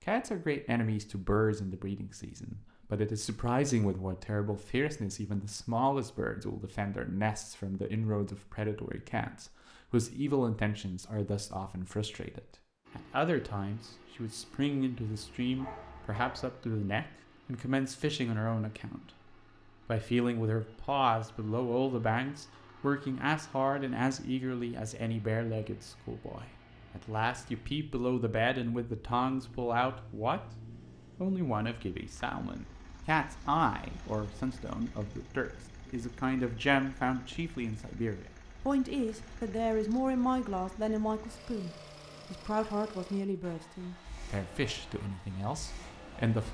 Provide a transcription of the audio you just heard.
Cats are great enemies to birds in the breeding season, but it is surprising with what terrible fierceness even the smallest birds will defend their nests from the inroads of predatory cats, whose evil intentions are thus often frustrated. At other times, she would spring into the stream, perhaps up to the neck, and commence fishing on her own account. By feeling with her paws below all the banks, working as hard and as eagerly as any bare-legged schoolboy. At last you peep below the bed and with the tongs pull out, what? Only one of Gibbey's salmon. Cat's eye, or sunstone of the Turks, is a kind of gem found chiefly in Siberia. Point is that there is more in my glass than in Michael's spoon. His proud heart was nearly bursting. They're fish to anything else, and the